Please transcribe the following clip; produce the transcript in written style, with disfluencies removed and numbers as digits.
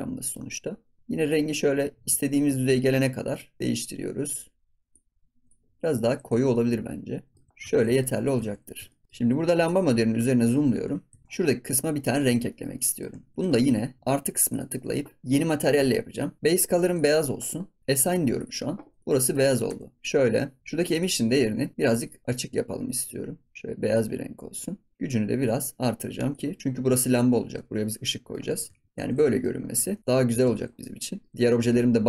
sonuçta. Yine rengi şöyle istediğimiz düzeye gelene kadar değiştiriyoruz. Biraz daha koyu olabilir bence. Şöyle yeterli olacaktır. Şimdi burada lamba modelinin üzerine zoomluyorum. Şuradaki kısma bir tane renk eklemek istiyorum. Bunu da yine artı kısmına tıklayıp yeni materyalle yapacağım. Base color'ım beyaz olsun. Assign diyorum şu an. Burası beyaz oldu. Şöyle şuradaki emission değerini birazcık açık yapalım istiyorum. Şöyle beyaz bir renk olsun. Gücünü de biraz artıracağım ki çünkü burası lamba olacak. Buraya biz ışık koyacağız. Yani böyle görünmesi daha güzel olacak bizim için. Diğer objelerim de